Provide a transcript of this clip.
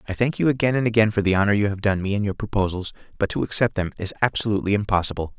I thank you again and again for the honor you have done me and your proposals, but to accept them is absolutely impossible.